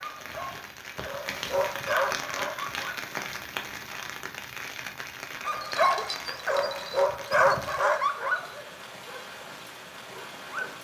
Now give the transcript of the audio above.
(no speech)